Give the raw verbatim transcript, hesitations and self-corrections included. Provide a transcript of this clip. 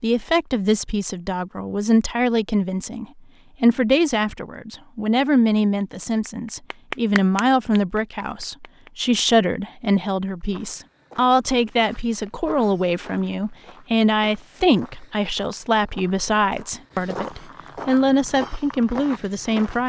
The effect of this piece of doggerel was entirely convincing, and for days afterwards, whenever Minnie meant The Simpsons, even a mile from the brick house, she shuddered and held her peace. I'll take that piece of coral away from you, and I think I shall slap you besides, part of it, and let us have pink and blue for the same price.